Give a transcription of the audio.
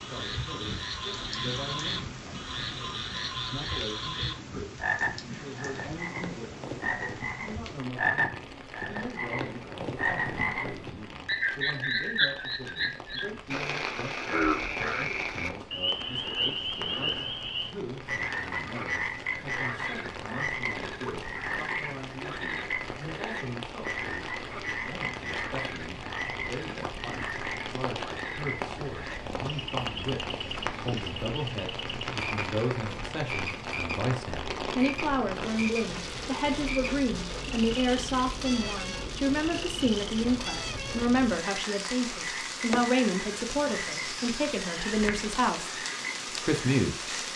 Holds a double hedge between those in succession and bystander. Many flowers were in bloom, the hedges were green, and the air soft and warm. She remembered the scene at the inquest, and remembered how she had fainted, and how Raymond had supported her and taken her to the nurse's house. Chris mused.